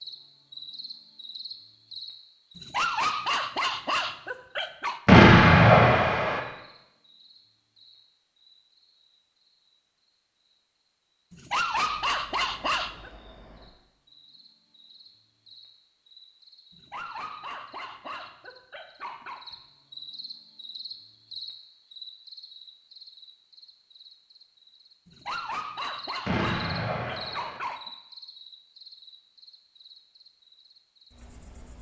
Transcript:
(no speech)